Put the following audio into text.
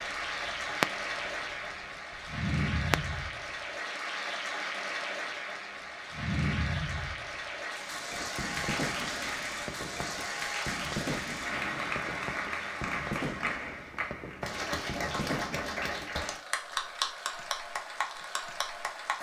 (no speech)